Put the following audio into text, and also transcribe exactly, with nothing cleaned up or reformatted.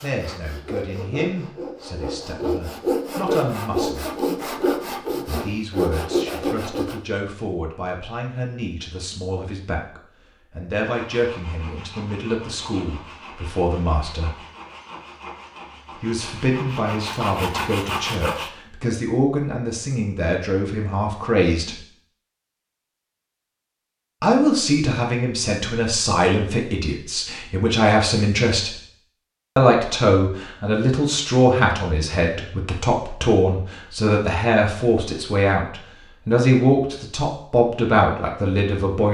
There's no good in him, said his stepmother, not a muscle. With these words she thrust little Joe forward by applying her knee to the small of his back, and thereby jerking him into the middle of the school before the master. He was forbidden by his father to go to church, because the organ and the singing there drove him half crazed. I will see to having him sent to an asylum for idiots, in which I have some interest. A light toe and a little straw hat on his head, with the top torn so that the hair forced its way out, and as he walked the top bobbed about like the lid of a boiler.